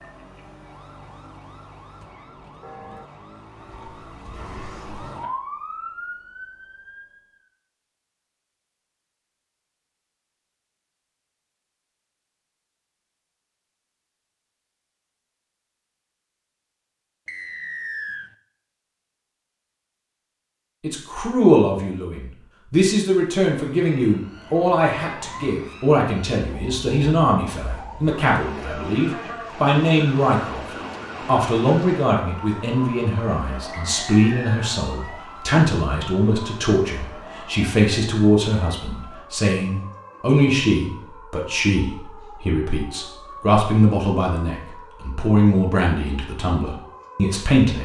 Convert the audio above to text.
It's cruel of you, Lewin. This is the return for giving you all I had to give. All I can tell you is that he's an army fellow, in the cavalry, I believe, by name Rykov. After long regarding it with envy in her eyes and spleen in her soul, tantalized almost to torture, she faces towards her husband, saying, "Only she, but she," he repeats, grasping the bottle by the neck and pouring more brandy into the tumbler. It's painted